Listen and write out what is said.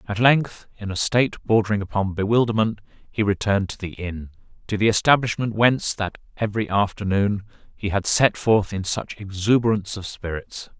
At length, in a state bordering upon bewilderment, he returned to the inn, to the establishment whence that every afternoon he had set forth in such exuberance of spirits.